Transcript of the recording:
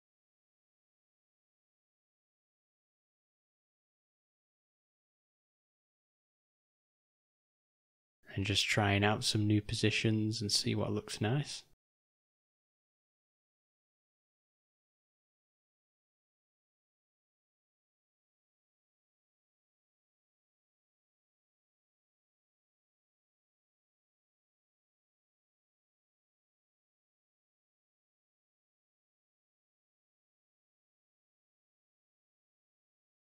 And just trying out some new positions and see what looks nice.